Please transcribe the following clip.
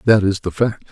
That is the fact.